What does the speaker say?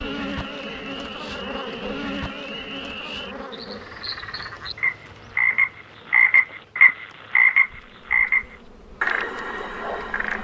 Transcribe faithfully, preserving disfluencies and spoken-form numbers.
(no speech)